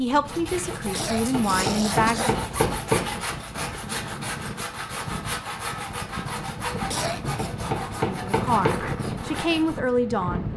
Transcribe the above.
He helped me to secrete food and wine in the bag beneath. The car. She came with early dawn.